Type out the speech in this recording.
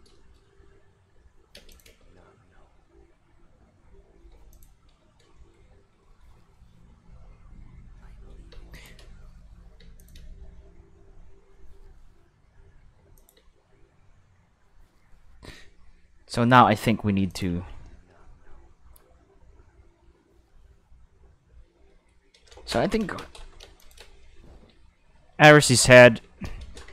So now I think we need to... So I think... Eris's head